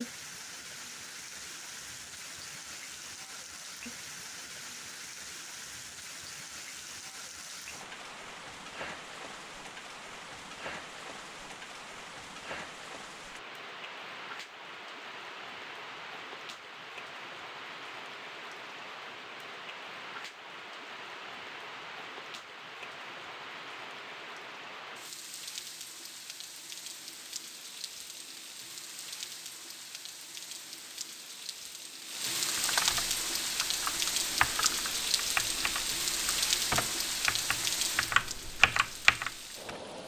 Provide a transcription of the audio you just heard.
(no speech)